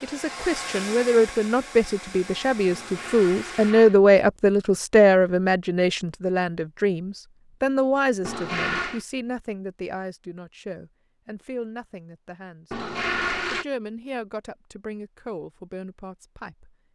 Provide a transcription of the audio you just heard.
It is a question whether it were not better to be the shabbiest of fools, and know the way up the little stair of imagination to the land of dreams, than the wisest of men, who see nothing that the eyes do not show, and feel nothing that the hands do. The German here got up to bring a coal for Bonaparte's pipe,